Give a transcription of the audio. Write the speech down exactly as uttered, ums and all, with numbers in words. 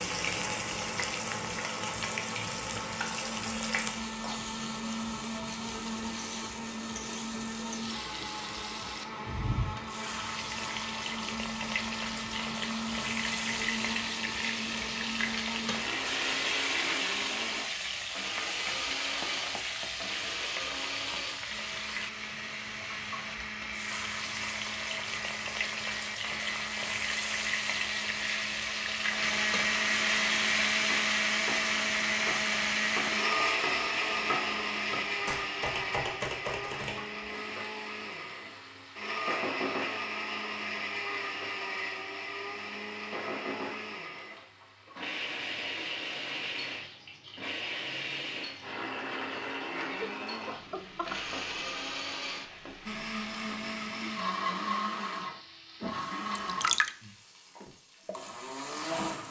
(no speech)